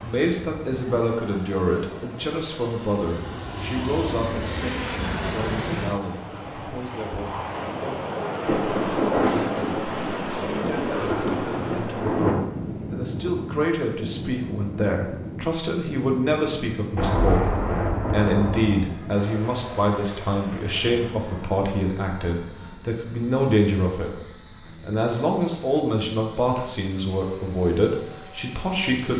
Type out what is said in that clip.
Based that Isabella could endure it, jealous for her brother, she rose up and saying she's enjoying his talent, proposed their love seeing their effort dependent on her, and a still greater dispute went there, trusted he would never speak of Miss Thorpe, and indeed, as he must by this time be ashamed of the part he had acted, there could be no danger of it, and as long as all mention of bath scenes were avoided, she thought she could